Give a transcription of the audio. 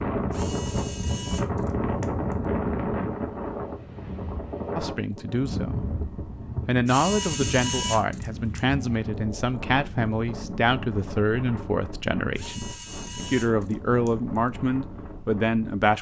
Offspring to do so. When a knowledge of the gentle art has been transmitted in some cat families down to the 3rd and 4th generations. The executor of the Earl of Marchmont would then, a bashful